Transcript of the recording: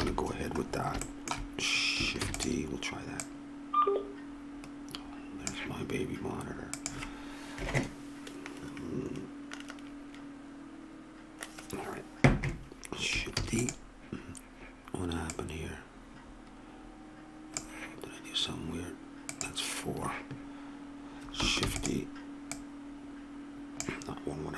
I'm gonna go ahead with that. Shift T, we'll try that. There's my baby monitor. Alright. Shift D. What happened here? Did I do something weird? That's 4. Shift D. That one would